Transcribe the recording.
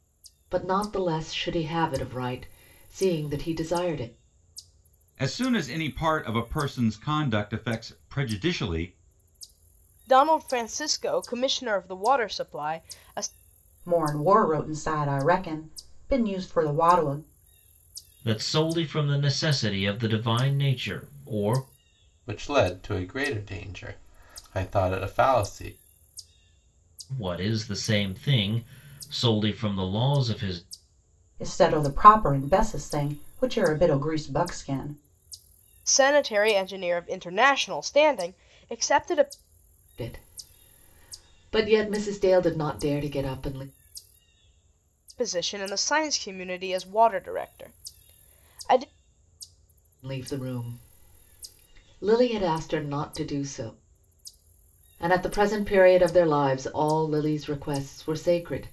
But not the less should he have it of right, seeing that he desired it. As soon as any part of a person's conduct affects prejudicially... Donald Francisco, Commissioner of the Water Supply... More'n war wrote inside, I reckon. Been used for the water. That solely from the necessity of the divine nature, or... Which led to a greater danger. I thought it a fallacy. What is the same thing, solely from the laws of his... Instead of the proper and bestest thing, which are a bit of greased buckskin. Sanitary engineer of international standing, accepted a... But yet Mrs. Dale did not dare to get up and... position in the science community as water director. Leave the room. Lily had asked her not to do so. And at the present period of their lives, all Lily's requests were sacred.